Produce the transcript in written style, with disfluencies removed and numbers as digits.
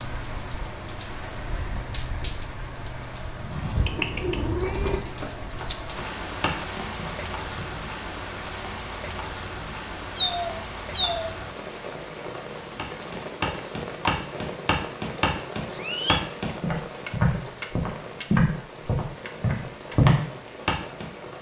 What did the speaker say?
(no speech)